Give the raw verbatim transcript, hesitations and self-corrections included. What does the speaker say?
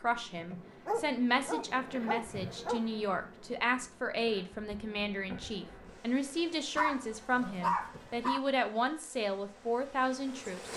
crush him, sent message after message to New York to ask for aid from the commander-in-chief, and received assurances from him that he would at once sail with four thousand troops